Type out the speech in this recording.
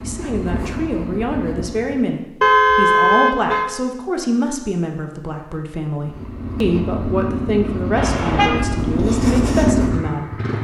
He's sitting in that tree over yonder this very minute. He's all black, so of course he must be a member of the blackbird family. But what the thing for the rest of the birds to do is to make the best of the matter.